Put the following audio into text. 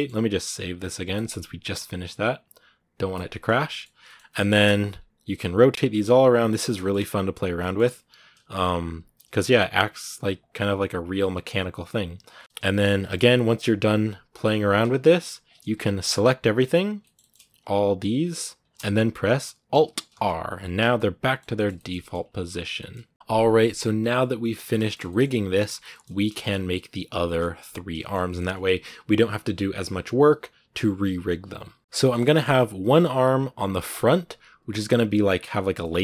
Let me just save this again since we just finished that. Don't want it to crash. And then you can rotate these all around. This is really fun to play around with. Because yeah, it acts like kind of like a real mechanical thing. And then again, once you're done playing around with this, you can select everything, all these, and then press Alt-R. And now they're back to their default position. All right, so now that we've finished rigging this, we can make the other 3 arms. And that way we don't have to do as much work to re-rig them. So I'm going to have one arm on the front, which is going to be like, have like a